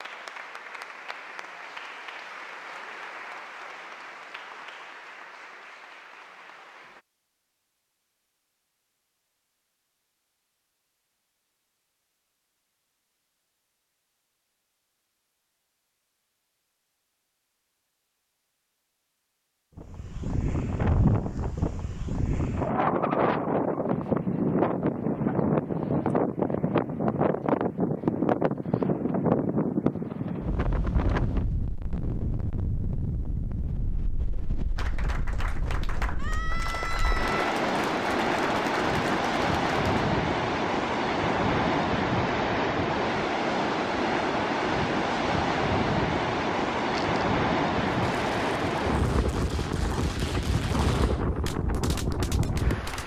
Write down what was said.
(no speech)